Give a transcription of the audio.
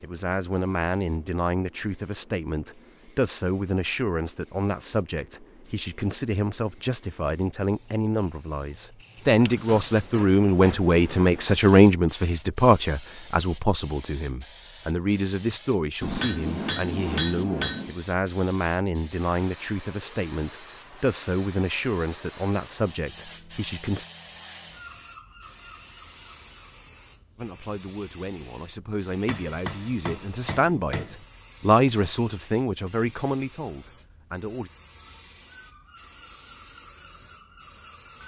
It was as when a man, in denying the truth of a statement, does so with an assurance that on that subject he should consider himself justified in telling any number of lies. Then Dick Ross left the room and went away to make such arrangements for his departure as were possible to him, and the readers of this story shall see him and hear him no more. It was as when a man, in denying the truth of a statement, does so with an assurance that on that subject he should consider... I haven't applied the word to anyone. I suppose I may be allowed to use it and to stand by it. Lies are a sort of thing which are very commonly told, and are all...